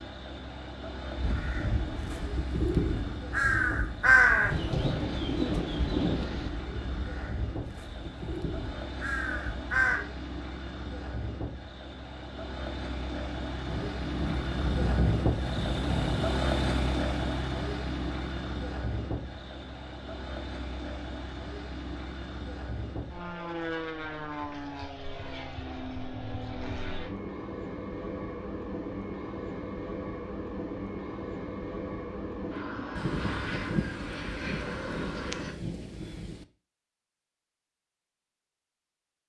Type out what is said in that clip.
(no speech)